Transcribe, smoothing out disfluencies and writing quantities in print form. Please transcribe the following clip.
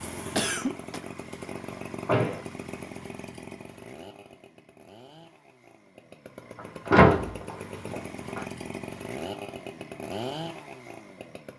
(no speech)